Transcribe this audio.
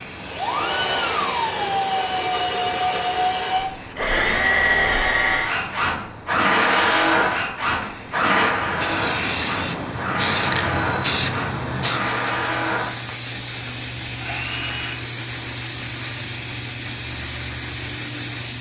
(no speech)